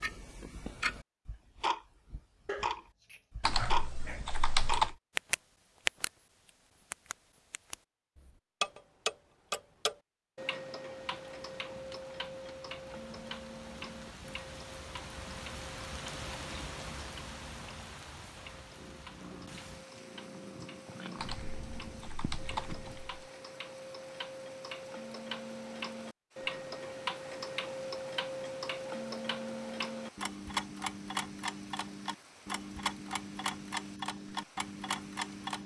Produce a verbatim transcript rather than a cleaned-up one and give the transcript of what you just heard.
(no speech)